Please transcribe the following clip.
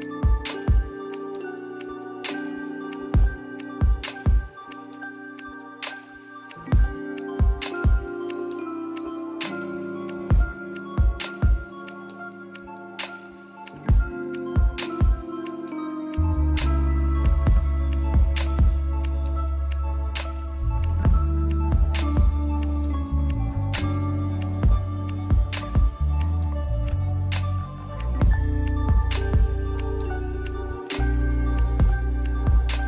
(no speech)